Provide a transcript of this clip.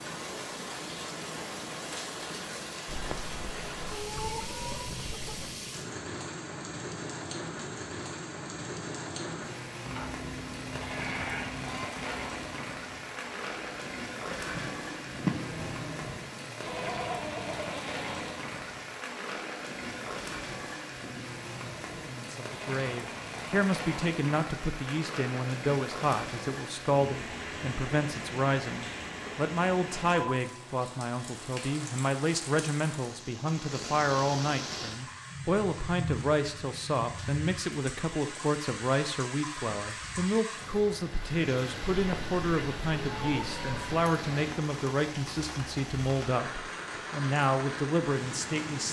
Care must be taken not to put the yeast in when the dough is hot, as it will scald it and prevents its rising. Let my old tie wig, quoth my Uncle Toby, and my laced regimentals be hung to the fire all night, friend. Boil a pint of rice till soft, then mix it with a couple of quarts of rice or wheat flour. When milk cools the potatoes, put in 1/4 of a pint of yeast, and flour to make them of the right consistency to mold up. And now, with deliberate and stately